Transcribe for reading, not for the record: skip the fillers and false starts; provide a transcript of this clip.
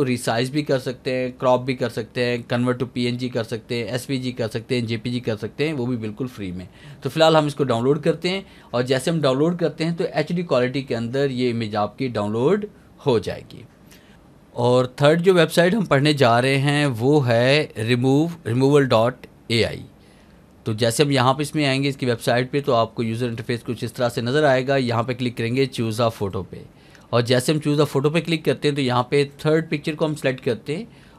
Resize भी कर सकते हैं, क्रॉप भी कर सकते हैं, कन्वर्ट टू PNG कर सकते हैं, SVG कर सकते हैं, JPG कर सकते हैं, वो भी बिल्कुल फ्री में। तो फिलहाल हम इसको डाउनलोड करते हैं और जैसे हम डाउनलोड करते हैं तो HD क्वालिटी के अंदर ये इमेज आपकी डाउनलोड हो जाएगी। और थर्ड जो वेबसाइट हम पढ़ने जा रहे हैं वो है removal.ai। तो जैसे हम यहाँ पे इसमें आएंगे इसकी वेबसाइट पे तो आपको यूज़र इंटरफेस कुछ इस तरह से नज़र आएगा। यहाँ पे क्लिक करेंगे चूज़ अ फ़ोटो पे और जैसे हम चूज़ अ फ़ोटो पे क्लिक करते हैं तो यहाँ पे थर्ड पिक्चर को हम सेलेक्ट करते हैं